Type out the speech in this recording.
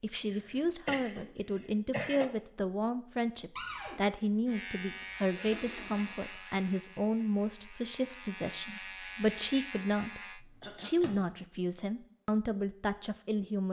If she refused, however, it would interfere with the warm friendship that he knew to be her greatest comfort and his own most precious possession. But she could not. She would not refuse him. Unaccountable touch of ill humor